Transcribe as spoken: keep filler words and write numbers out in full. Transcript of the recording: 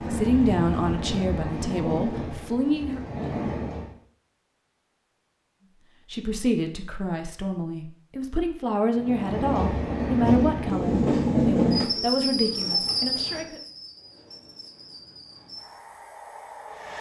sitting down on a chair by the table, flinging her... She proceeded to cry stormily. It was putting flowers on your head at all, no matter what color. That was ridiculous, and I'm sure I could...